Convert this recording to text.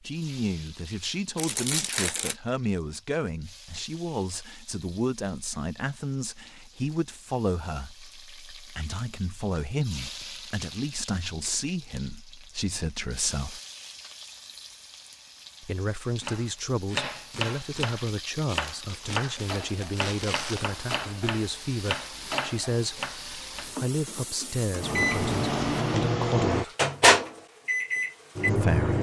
She knew that if she told Demetrius that Hermia was going, as she was, to the wood outside Athens, he would follow her. "And I can follow him, and at least I shall see him," she said to herself. In reference to these troubles, in a letter to her brother Charles, after mentioning that she had been laid up with an attack of bilious fever, she says, "I live upstairs for the present, and am coddled." Fairy.